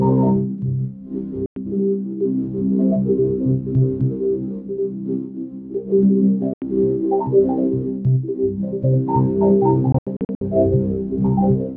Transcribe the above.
(no speech)